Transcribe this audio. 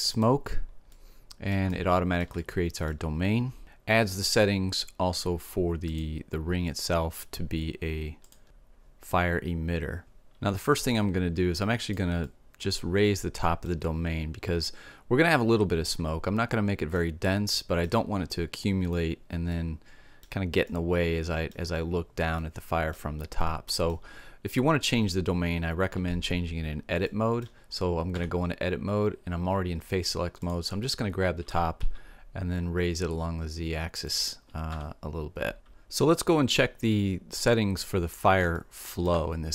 smoke, and it automatically creates our domain. Adds the settings also for the ring itself to be a fire emitter. Now the first thing I'm going to do is I'm actually going to just raise the top of the domain, because we're going to have a little bit of smoke. I'm not going to make it very dense, but I don't want it to accumulate and then kind of get in the way as I look down at the fire from the top. So if you want to change the domain, I recommend changing it in edit mode. So I'm going to go into edit mode, and I'm already in face select mode, so I'm just going to grab the top and then raise it along the Z-axis a little bit. So let's go and check the settings for the fire flow in this